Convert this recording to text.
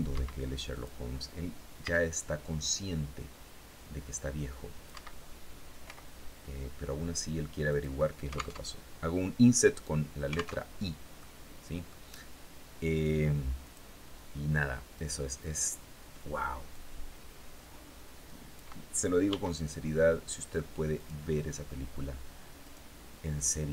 de que él es Sherlock Holmes. Él ya está consciente de que está viejo, pero aún así él quiere averiguar qué es lo que pasó. Hago un inset con la letra I, ¿sí? Y nada, eso es wow. Se lo digo con sinceridad, si usted puede ver esa película, en serio.